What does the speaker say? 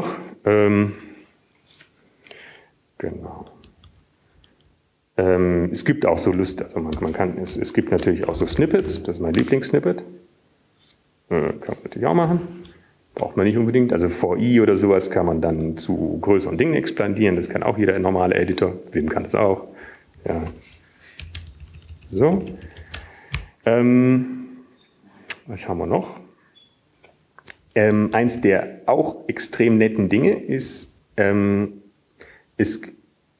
Genau. Es gibt auch so also es gibt natürlich auch so Snippets, das ist mein Lieblingssnippet. Kann man natürlich auch machen. Braucht man nicht unbedingt. Also VI oder sowas kann man dann zu größeren Dingen expandieren. Das kann auch jeder normale Editor. Wem kann das auch? Ja. So. Was haben wir noch? Eins der auch extrem netten Dinge ist